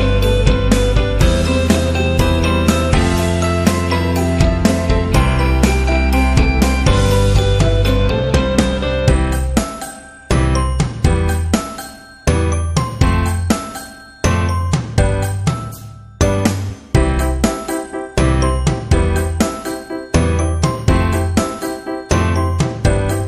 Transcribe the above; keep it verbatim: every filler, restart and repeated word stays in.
(no speech)